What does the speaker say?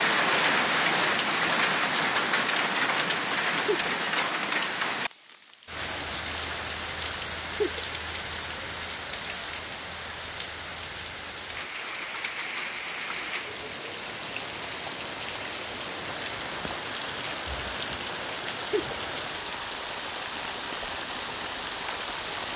(no speech)